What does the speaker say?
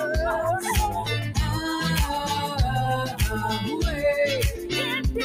(no speech)